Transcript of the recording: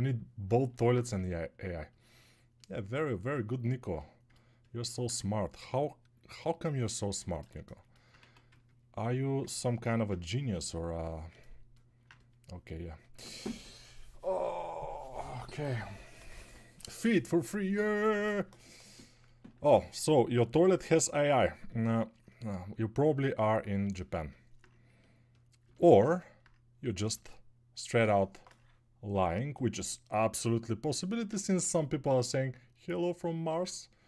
We need both toilets and the AI. Yeah, very, very good, Nico. You're so smart. How come you're so smart, Nico? Are you some kind of a genius or Okay, yeah. Oh, okay. Feed for free, yeah! Oh, so your toilet has AI. No, you probably are in Japan. Or you're just straight out lying, which is absolutely a possibility since some people are saying hello from Mars.